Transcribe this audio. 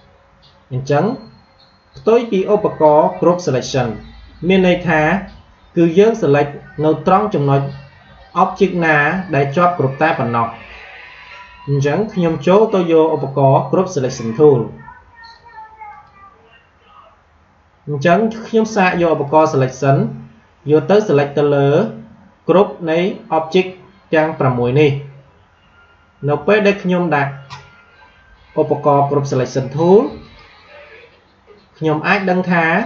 chẳng tôi bị overcall group selection miền này thả cứ dương select neutron trong nói object na để cho group ta phần nọ chẳng nhôm chỗ tôi vô overcall group selection tool chẳng nhôm xa vô overcall selection vô tới selector group này object trang phần mùi này nó phải để nhôm đặt overcall group selection tool nhôm ách đăng thá